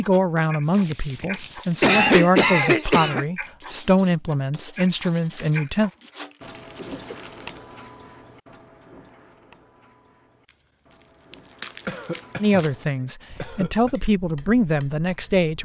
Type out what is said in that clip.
go around among the people and select the articles of pottery, stone implements, instruments, and utensils. Any other things, and tell the people to bring them the next day